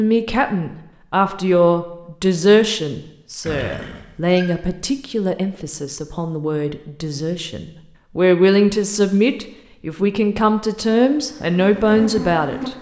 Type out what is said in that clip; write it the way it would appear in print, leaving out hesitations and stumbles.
me captain after your desertion, sir," laying a particular emphasis upon the word desertion. "We're willing to submit if we can come to terms, and no bones about it.